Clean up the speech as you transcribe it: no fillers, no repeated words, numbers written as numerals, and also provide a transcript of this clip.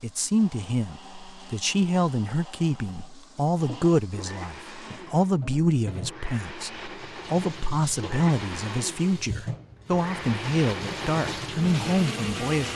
It seemed to him that she held in her keeping all the good of his life, all the beauty of his past, all the possibilities of his future. So often Hale looked dark, coming home from boyish